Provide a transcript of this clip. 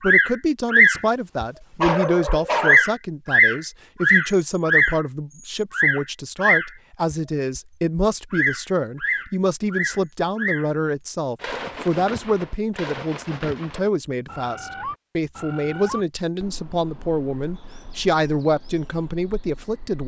but it could be done in spite of that, when he dozed off for a second, that is, if you chose some other part of the ship from which to start. As it is, it must be the stern. You must even slip down the rudder itself, for that is where the painter that holds the boat in tow is made fast. Faithful maid was in attendance upon the poor woman. She either wept in company with the afflicted